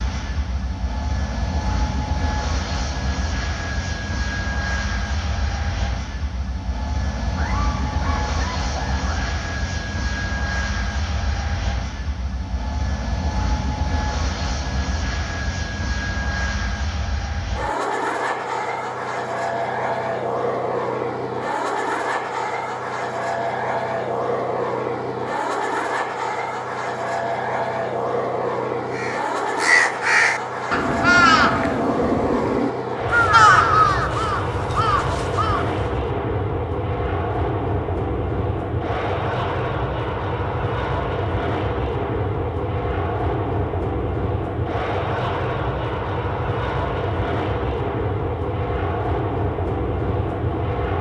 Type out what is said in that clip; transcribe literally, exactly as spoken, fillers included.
(no speech)